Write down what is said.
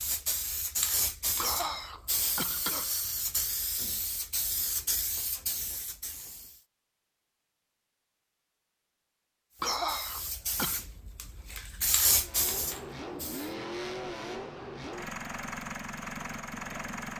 (no speech)